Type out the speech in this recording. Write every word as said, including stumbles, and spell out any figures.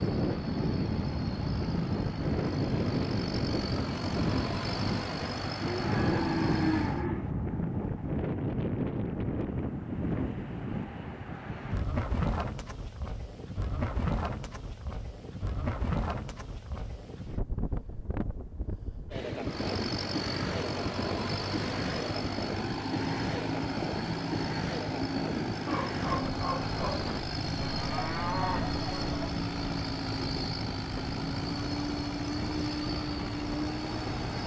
(no speech)